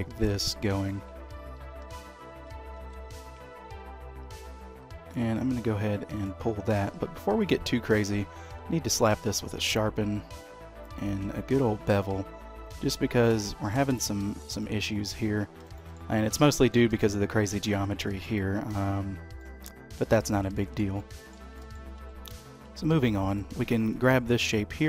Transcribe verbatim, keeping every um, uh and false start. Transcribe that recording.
like this going. And I'm going to go ahead and pull that, but before we get too crazy, I need to slap this with a sharpen and a good old bevel, just because we're having some some issues here, and it's mostly due because of the crazy geometry here, um, but that's not a big deal. So moving on, we can grab this shape here.